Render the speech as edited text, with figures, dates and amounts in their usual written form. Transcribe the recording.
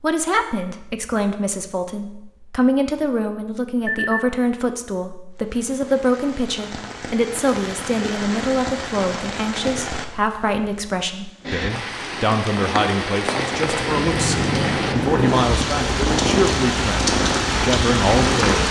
"What has happened?" exclaimed Mrs. Fulton, coming into the room and looking at the overturned footstool, the pieces of the broken pitcher, and at Sylvia standing in the middle of the floor with an anxious, half-frightened expression. They, down from their hiding places just for a look-see, 40 miles back, they were cheerfully trapped, gathering all the